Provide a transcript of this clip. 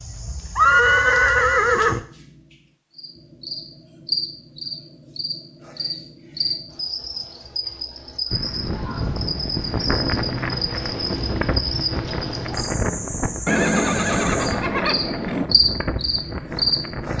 (no speech)